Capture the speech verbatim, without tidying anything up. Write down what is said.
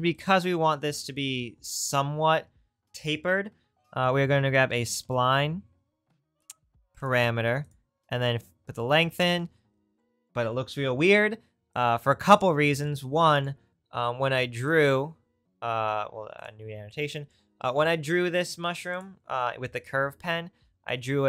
Because we want this to be somewhat tapered, uh, we're going to grab a spline parameter and then put the length in, but it looks real weird uh, for a couple reasons. One, um, when I drew, uh, well, a new annotation, uh, when I drew this mushroom uh, with the curve pen, I drew